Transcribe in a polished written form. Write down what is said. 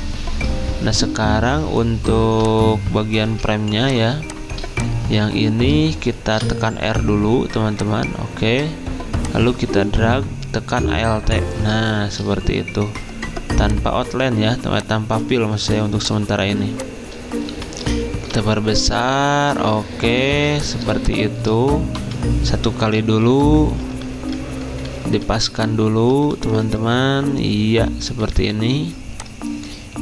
Nah sekarang untuk bagian frame-nya ya, yang ini kita tekan R dulu teman-teman. Oke, lalu kita drag, tekan Alt. Nah seperti itu, tanpa outline ya, tanpa fill maksud saya untuk sementara ini. Kita perbesar. Oke, seperti itu. Satu kali dulu, dipaskan dulu teman-teman. Iya seperti ini.